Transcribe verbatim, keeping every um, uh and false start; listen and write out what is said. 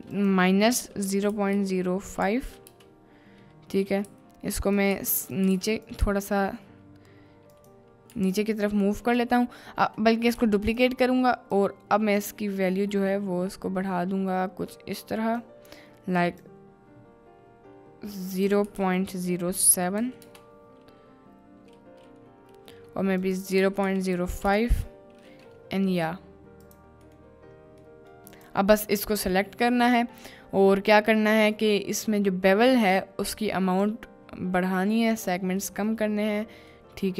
Minus zero point zero five, ठीक है। इसको मैं नीचे थोड़ा सा नीचे की तरफ मूव कर लेता हूँ, बल्कि इसको डुप्लीकेट करूँगा और अब मैं इसकी वैल्यू जो है वो इसको बढ़ा दूँगा कुछ इस तरह, like zero point zero seven, और may be zero point zero five and या। अब बस इसको सेलेक्ट करना है और क्या करना है कि इसमें जो बेवल है उसकी अमाउंट बढ़ानी है, सेगमेंट्स कम करने हैं, ठीक है।